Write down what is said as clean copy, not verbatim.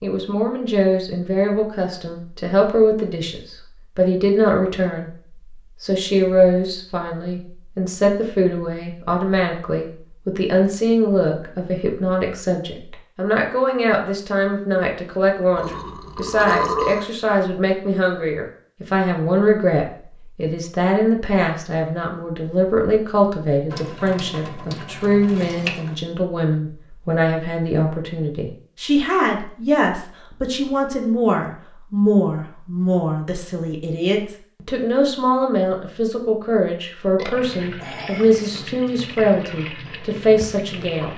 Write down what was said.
It was Mormon Joe's invariable custom to help her with the dishes, but he did not return. So she arose, finally, and set the food away, automatically, with the unseeing look of a hypnotic subject. "I'm not going out this time of night to collect laundry. Besides, the exercise would make me hungrier. If I have one regret, it is that in the past I have not more deliberately cultivated the friendship of true men and gentle women when I have had the opportunity." She had, yes, but she wanted more, the silly idiot. It took no small amount of physical courage for a person of Mrs. Toomey's frailty to face such a gale.